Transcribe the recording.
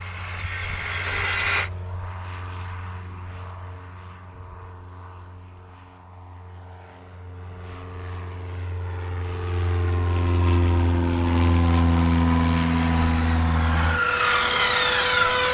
(no speech)